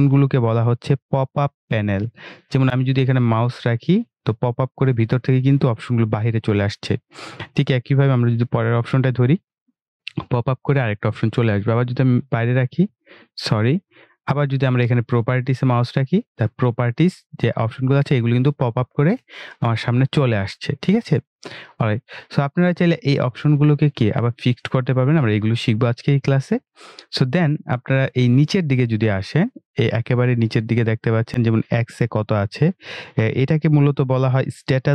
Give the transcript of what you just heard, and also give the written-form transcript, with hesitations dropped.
গুলোকে বলা হচ্ছে পপ আপ প্যানেল। যেমন আমি যদি এখানে মাউস রাখি তো পপ আপ করে ভিতর থেকে কিন্তু অপশনগুলো বাহিরে চলে আসছে। ঠিক একইভাবে আমরা যদি পরের অপশনটা ধরি, পপ আপ করে আরেকটা অপশন চলে আসবে। আবার যদি আমি বাইরে রাখি, আবার যদি আমরা এখানে প্রপার্টিসে মাউস রাখি, তার প্রপার্টিস যে অপশনগুলো আছে এগুলো কিন্তু পপ আপ করে আমার সামনে চলে আসছে। ঠিক আছে, অলরাইট। সো আপনারা চাইলে এই অপশনগুলোকে কি আবার ফিক্সড করতে পারবেন, আমরা এগুলো শিখবো আজকে এই ক্লাসে। সো দেন আপনারা এই নিচের দিকে যদি আসেন, এই একেবারে নিচের দিকে দেখতে পাচ্ছেন যেমন এক্সে কত আছে, এটাকে মূলত বলা হয় স্ট্যাটাস